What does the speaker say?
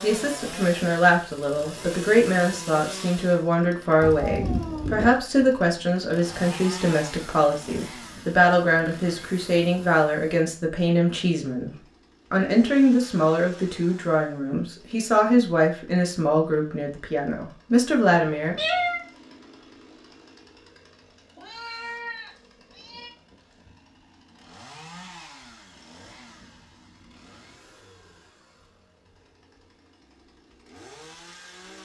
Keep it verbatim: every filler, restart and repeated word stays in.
The assistant commissioner laughed a little, but the great man's thoughts seemed to have wandered far away, perhaps to the questions of his country's domestic policy, the battleground of his crusading valor against the Panem Cheeseman. On entering the smaller of the two drawing rooms, he saw his wife in a small group near the piano. Mister Vladimir